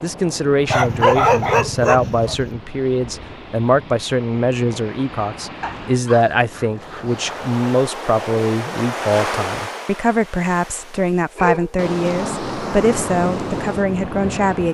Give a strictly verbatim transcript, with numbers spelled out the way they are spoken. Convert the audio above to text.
This consideration of duration as set out by certain periods and marked by certain measures or epochs is that, I think, which most properly we call time. Recovered perhaps during that five and thirty years, but if so, the covering had grown shabby again.